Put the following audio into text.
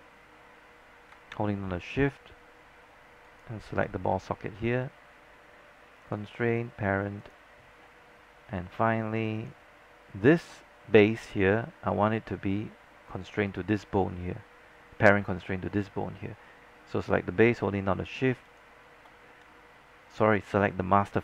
Holding on the shift and select the ball socket here, constraint, parent, and finally this base here, I want it to be constrained to this bone here, parent constrained to this bone here. So select the base, holding down the shift, select the master